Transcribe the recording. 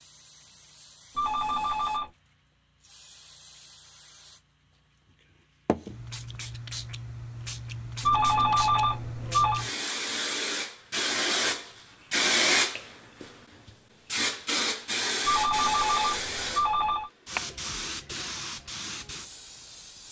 (no speech)